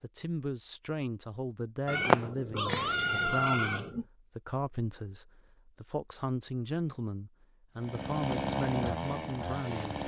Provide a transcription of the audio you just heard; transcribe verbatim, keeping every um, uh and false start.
The timbers strain to hold the dead and the living, the ploughmen, the carpenters, the fox-hunting gentlemen, and the farmers smelling of mutton brandy.